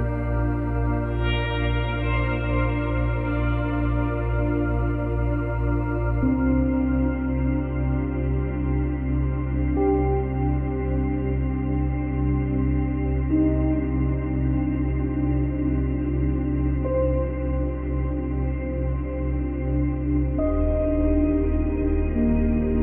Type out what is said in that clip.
(no speech)